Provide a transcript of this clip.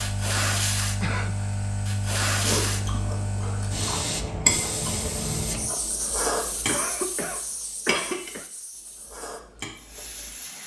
(no speech)